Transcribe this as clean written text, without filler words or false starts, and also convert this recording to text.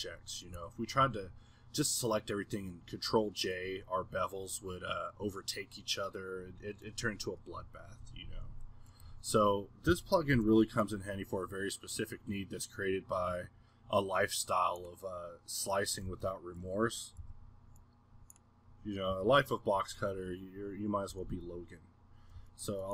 objects. You know, if we tried to just select everything and Control J, our bevels would overtake each other. It turned into a bloodbath, you know. So this plugin really comes in handy for a very specific need that's created by a lifestyle of slicing without remorse. You know, a life of box cutter, you might as well be Logan. So